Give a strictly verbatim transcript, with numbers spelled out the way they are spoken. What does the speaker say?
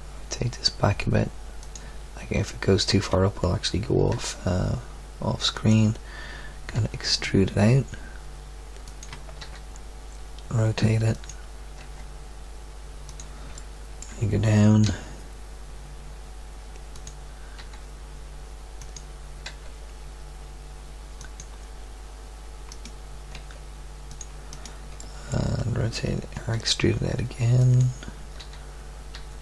take this back a bit. Like if it goes too far up, we'll actually go off uh, off screen. Kind of extrude it out, rotate it, you go down, and rotate it or extrude it out again.